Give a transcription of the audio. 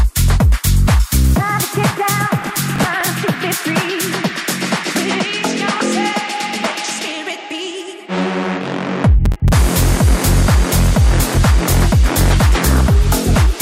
(no speech)